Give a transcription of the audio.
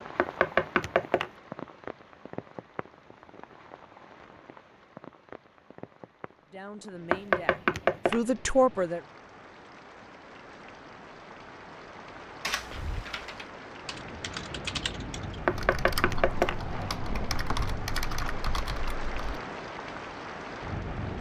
Down to the main deck, through the torpor that...